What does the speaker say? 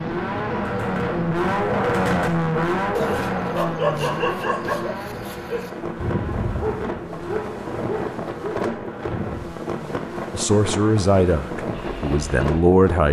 Sorcerer Zydok, who was then Lord High